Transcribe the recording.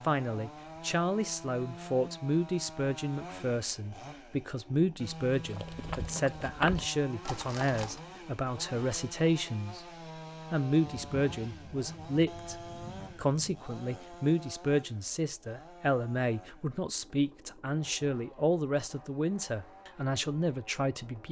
Finally, Charlie Sloane fought Moody Spurgeon McPherson because Moody Spurgeon had said that Anne Shirley put on airs about her recitations, and Moody Spurgeon was licked. Consequently, Moody Spurgeon's sister, Ella May, would not speak to Anne Shirley all the rest of the winter, and I shall never try to be